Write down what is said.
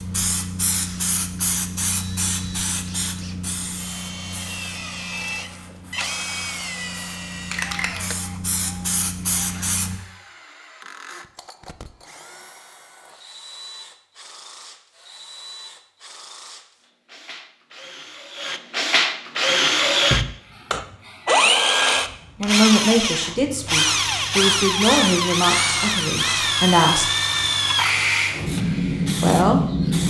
And a moment later she did speak. He was to ignore his remarks utterly and ask, "Well?"